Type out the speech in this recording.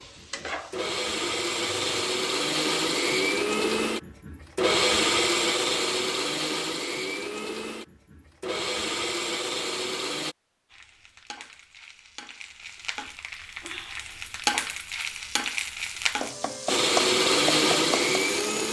(no speech)